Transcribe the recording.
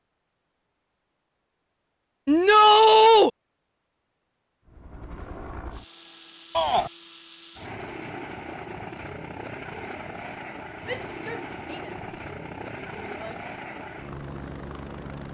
No! Oh! Mr. Penis.